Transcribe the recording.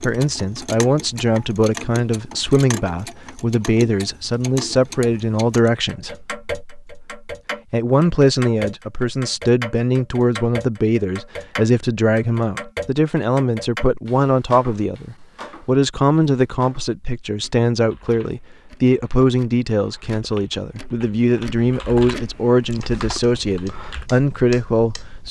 For instance, I once dreamt about a kind of swimming bath where the bathers suddenly separated in all directions. At one place on the edge, a person stood bending towards one of the bathers as if to drag him out. The different elements are put one on top of the other. What is common to the composite picture stands out clearly. The opposing details cancel each other, with the view that the dream owes its origin to dissociated, uncritical